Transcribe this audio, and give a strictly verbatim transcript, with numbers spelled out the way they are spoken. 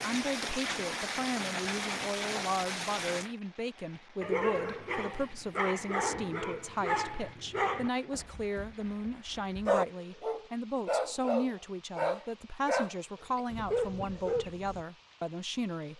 Under the Patriot, the firemen were using oil, lard, butter, and even bacon, with the wood, for the purpose of raising the steam to its highest pitch. The night was clear, the moon shining brightly, and the boats so near to each other that the passengers were calling out from one boat to the other. The machinery